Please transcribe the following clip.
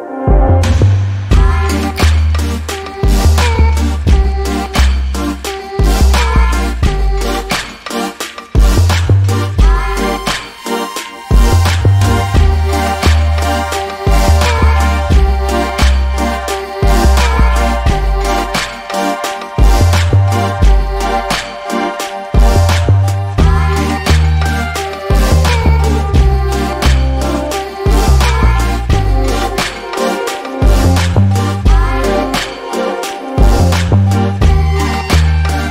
(no speech)